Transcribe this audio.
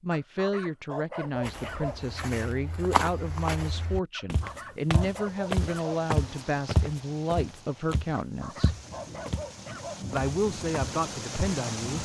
My failure to recognize the Princess Mary grew out of my misfortune in never having been allowed to bask in the light of her countenance. But I will say I've got to depend on you